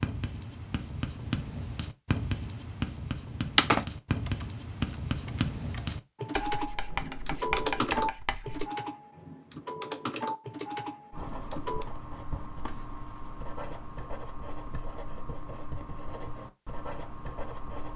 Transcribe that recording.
(no speech)